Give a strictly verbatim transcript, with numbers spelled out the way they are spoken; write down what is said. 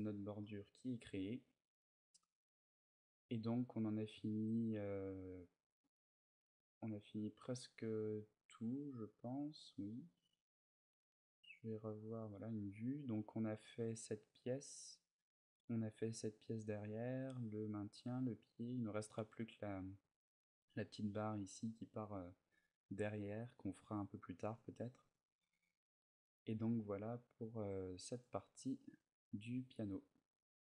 notre bordure qui est créée. Et donc on en a fini, euh, on a fini presque tout, je pense, oui. Je vais revoir, voilà, une vue. Donc on a fait cette pièce, on a fait cette pièce derrière, le maintien, le pied. Il ne restera plus que la, la petite barre ici qui part euh, derrière, qu'on fera un peu plus tard peut-être. Et donc voilà pour euh, cette partie du piano.